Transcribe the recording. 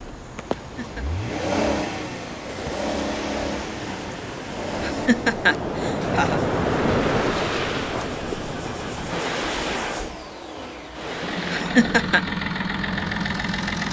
Haha.